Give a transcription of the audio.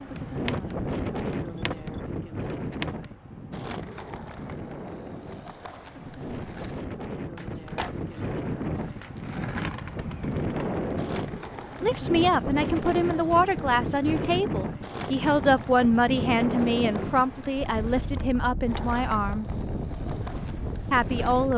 Look at that guy. He's over there picking things right. Look at that guy. He's over there picking things right. Lift me up and I can put him in the water glass on your table. He held up one muddy hand to me, and promptly I lifted him up into my arms. Happy all